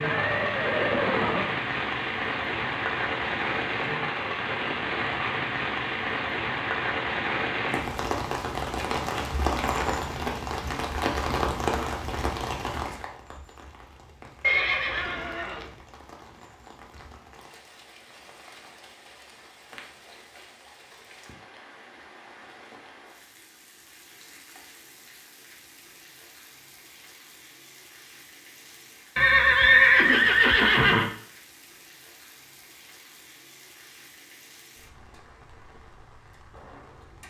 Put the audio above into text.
(no speech)